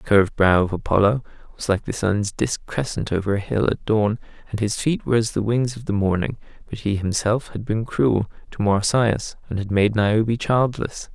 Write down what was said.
curved brow of Apollo was like the sun's disk crescent over a hill at dawn, and his feet were as the wings of the morning, but he himself had been cruel to Marsyas, and had made Niobe childless.